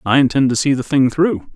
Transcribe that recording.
I intend to see the thing through.